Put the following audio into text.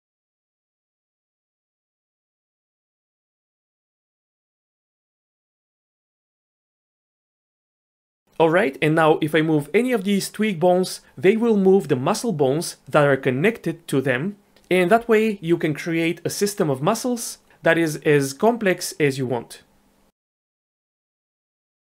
Alright, and now if I move any of these twig bones, they will move the muscle bones that are connected to them, and that way you can create a system of muscles that is as complex as you want.